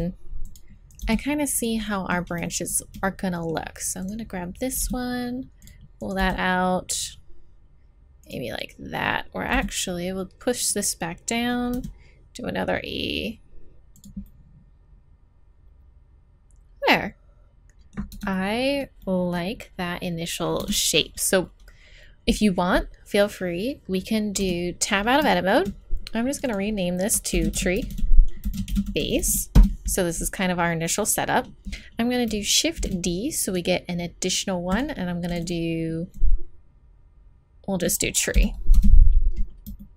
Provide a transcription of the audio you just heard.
and kind of see how our branches are gonna look. So I'm gonna grab this one, pull that out, maybe like that, or actually we'll push this back down, do another E. There. I like that initial shape. So if you want, feel free, we can do tab out of edit mode. I'm just going to rename this to tree base. So this is kind of our initial setup. I'm going to do Shift D so we get an additional one, and I'm going to do, we'll just do tree.